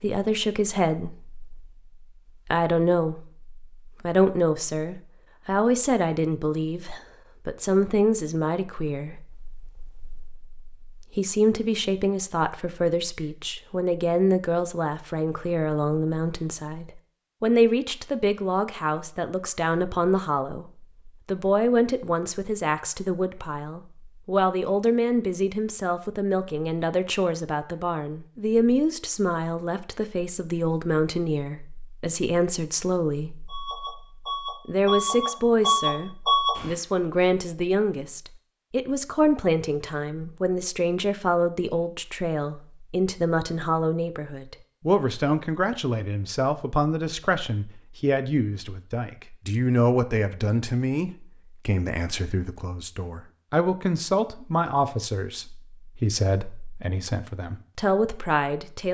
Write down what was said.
The other shook his head. I don't know, sir. I always said I didn't believe, but some things is mighty queer. He seemed to be shaping his thought for further speech when again the girl's laugh rang clear along the mountainside. When they reached the big log house that looks down upon the hollow, the boy went at once with his axe to the wood pile, while the older man busied himself with the milking and other chores about the barn. The amused smile left the face of the old mountaineer as he answered slowly, "There was 6 boys, sir. This one Grant is the youngest." It was corn-planting time when the stranger followed the old trail into the Mutton Hollow neighborhood. Wolverstone congratulated himself upon the discretion he had used with Dyke. "Do you know what they have done to me?" came the answer through the closed door. "I will consult my officers," he said, and he sent for them. Tell with pride tales